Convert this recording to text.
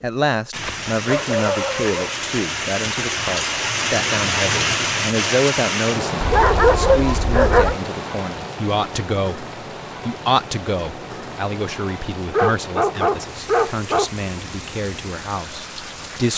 At last, Mavriki Mavrikievich too got into the cart, sat down heavily, and as though without noticing, squeezed Mitya into the corner. You ought to go. You ought to go, Alyosha repeated with merciless emphasis. The conscious man to be carried to her house.